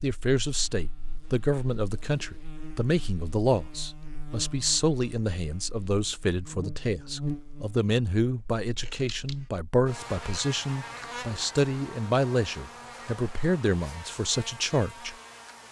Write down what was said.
The affairs of state, the government of the country, the making of the laws, must be solely in the hands of those fitted for the task, of the men who, by education, by birth, by position, by study, and by leisure, have prepared their minds for such a charge.